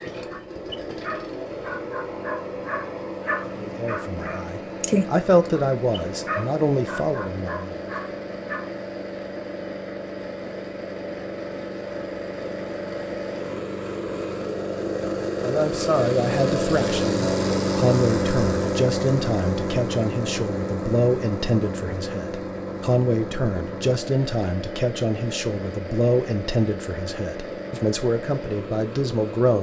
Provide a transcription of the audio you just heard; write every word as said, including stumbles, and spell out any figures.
Away from my eye. Okay. I felt that I was not only following my mother, and I'm sorry I had to thrash him. Conway turned just in time to catch on his shoulder the blow intended for his head. Conway turned just in time to catch on his shoulder the blow intended for his head. Movements were accompanied by dismal groans.